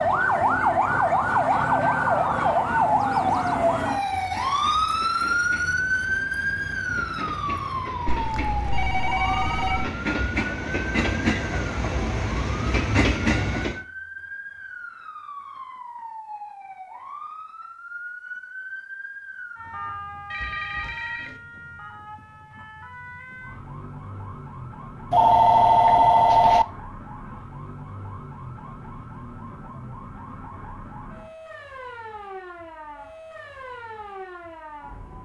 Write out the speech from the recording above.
(no speech)